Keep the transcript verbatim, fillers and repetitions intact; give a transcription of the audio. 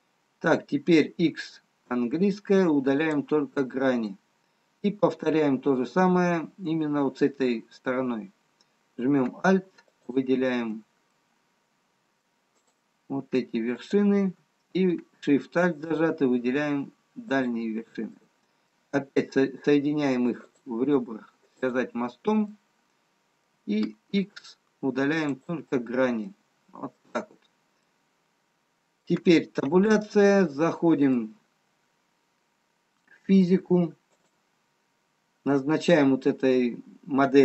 Так, теперь X английская, удаляем только грани. И повторяем то же самое именно вот с этой стороной. Жмем Alt, выделяем вот эти вершины. И Shift-Alt зажатый выделяем дальние вершины. Опять соединяем их в ребрах, связать мостом. И X удаляем только грани. Вот так вот. Теперь табуляция. Заходим в физику. Назначаем вот этой модели